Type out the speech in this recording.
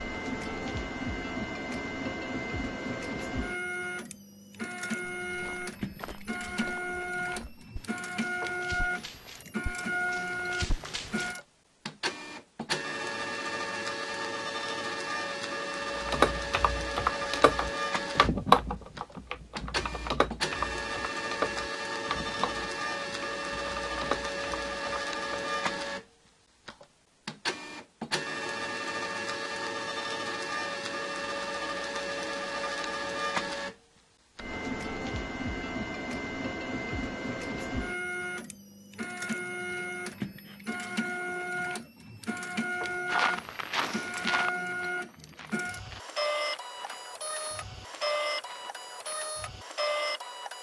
(no speech)